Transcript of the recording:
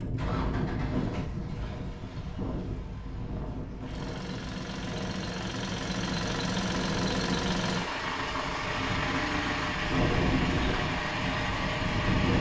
(no speech)